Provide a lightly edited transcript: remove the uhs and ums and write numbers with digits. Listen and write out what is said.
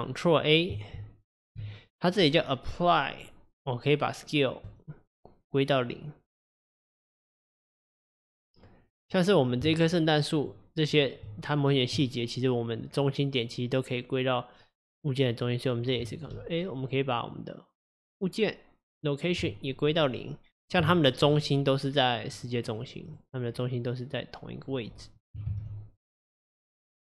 Ctrl A， 它这里叫 Apply， 我可以把 Scale 归到0。像是我们这棵圣诞树这些它模型的细节，其实我们的中心点其实都可以归到物件的中心，所以我们这里也是 Ctrl A， 我们可以把我们的物件 Location 也归到0，像它们的中心都是在世界中心，它们的中心都是在同一个位置。